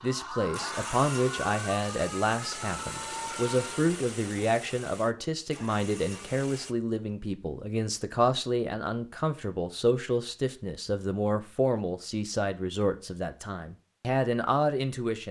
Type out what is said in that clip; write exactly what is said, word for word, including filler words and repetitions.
This place, upon which I had at last happened, was a fruit of the reaction of artistic-minded and carelessly living people against the costly and uncomfortable social stiffness of the more formal seaside resorts of that time. I had an odd intuition